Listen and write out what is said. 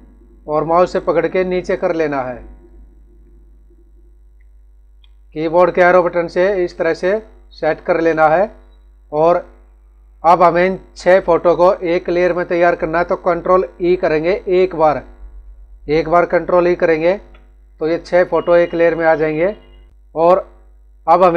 और माउस से पकड़ के नीचे कर लेना है। कीबोर्ड के एरो बटन से इस तरह से सेट कर लेना है। और अब हमें इन 6 फोटो को एक लेयर में तैयार करना है, तो कंट्रोल ई करेंगे एक बार कंट्रोल ई करेंगे तो ये 6 फोटो एक लेयर में आ जाएंगे। और अब हमें